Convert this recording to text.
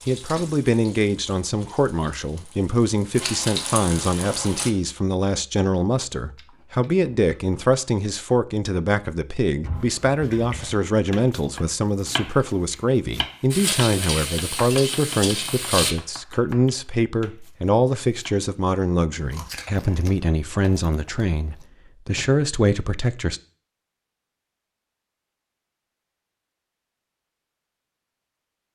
He had probably been engaged on some court-martial, imposing 50-cent fines on absentees from the last general muster. Howbeit Dick, in thrusting his fork into the back of the pig, bespattered the officers' regimentals with some of the superfluous gravy. In due time, however, the parlors were furnished with carpets, curtains, paper, and all the fixtures of modern luxury. Happen to meet any friends on the train, the surest way to protect yourself